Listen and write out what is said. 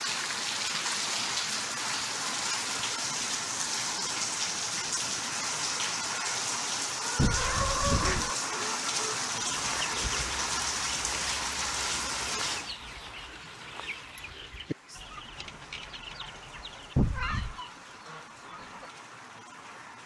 (no speech)